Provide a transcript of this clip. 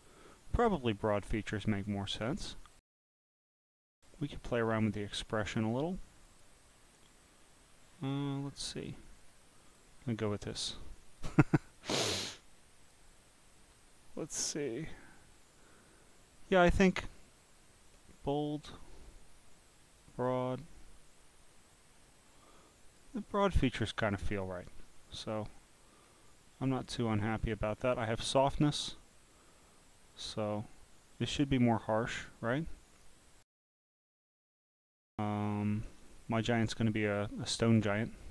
Probably broad features make more sense. We can play around with the expression a little. Let's see. I'm going to go with this. Let's see. Yeah, I think bold, broad. The broad features kind of feel right. So I'm not too unhappy about that. I have softness. So this should be more harsh, right? My giant's going to be a stone giant.